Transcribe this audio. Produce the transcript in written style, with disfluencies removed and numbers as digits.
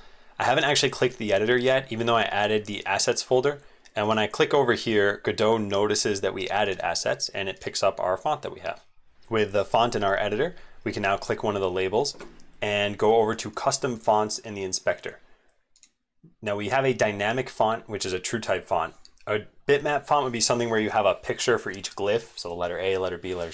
I haven't actually clicked the editor yet, even though I added the assets folder. And when I click over here, Godot notices that we added assets and it picks up our font that we have. With the font in our editor, we can now click one of the labels and go over to custom fonts in the inspector. Now we have a dynamic font, which is a TrueType font. A bitmap font would be something where you have a picture for each glyph. So the letter A, letter B, letter